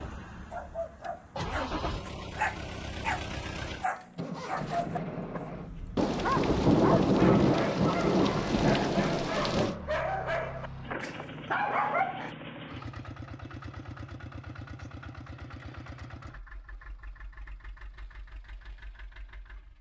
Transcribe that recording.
(no speech)